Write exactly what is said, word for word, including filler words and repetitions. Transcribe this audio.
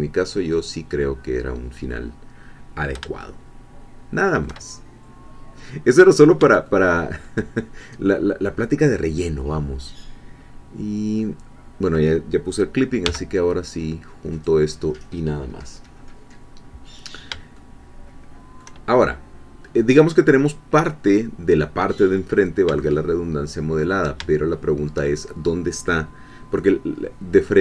En mi caso yo sí creo que era un final adecuado. Nada más. Eso era solo para, para la, la, la plática de relleno, vamos. Y bueno, ya, ya puse el clipping, así que ahora sí junto esto y nada más. Ahora, eh, digamos que tenemos parte de la parte de enfrente, valga la redundancia, modelada, pero la pregunta es, ¿dónde está? Porque de frente